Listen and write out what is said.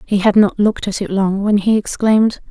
He had not looked at it long when he exclaimed,